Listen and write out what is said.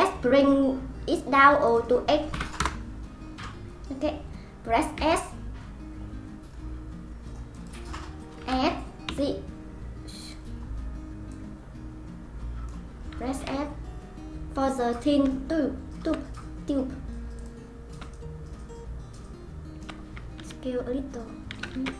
let's bring it down O to X. Okay, press S. S. See. Press S for the thin tube. Scale a little.